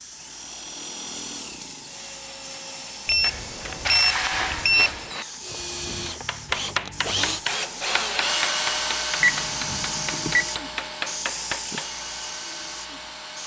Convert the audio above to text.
(no speech)